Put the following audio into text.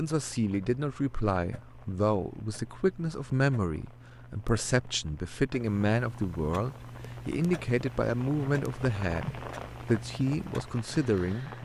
Seeley did not reply, though with the quickness of memory and perception befitting a man of the world, he indicated by a movement of the head that he was considering